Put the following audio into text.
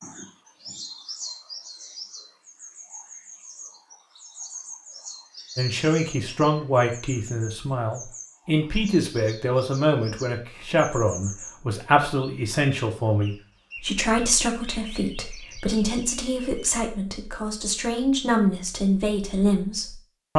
Then showing his strong white teeth in a smile. In Petersburg, there was a moment when a chaperone was absolutely essential for me. She tried to struggle to her feet, but intensity of excitement had caused a strange numbness to invade her limbs.